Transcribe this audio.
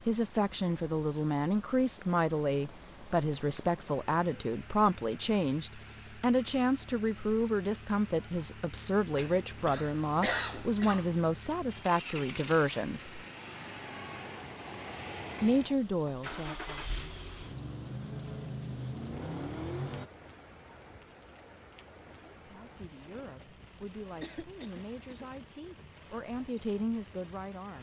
His affection for the little man increased mightily, but his respectful attitude promptly changed, and a chance to reprove or discomfit his absurdly rich brother-in-law was one of his most satisfactory diversions. Major Doyle sat thoughtfully. To take Patsy to Europe would be like pulling the Major's eye teeth or amputating his good right arm.